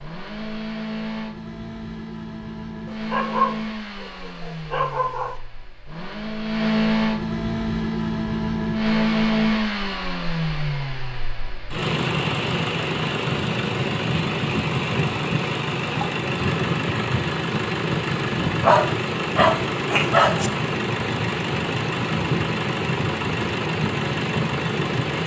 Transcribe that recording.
(no speech)